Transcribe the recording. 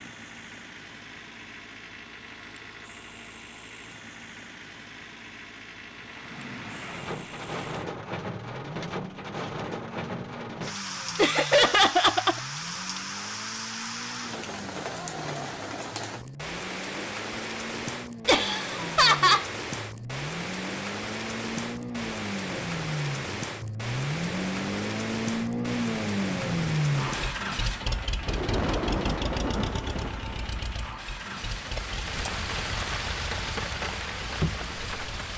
(no speech)